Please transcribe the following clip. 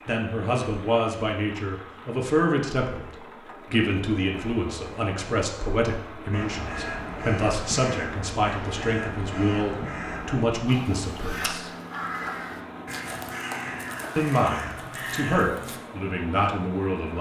and her husband was by nature of a fervid temperament, given to the influence of unexpressed poetic emotions, and thus subject, in spite of the strength of his will, to much weakness of purpose. In mind, to her, living not in the world of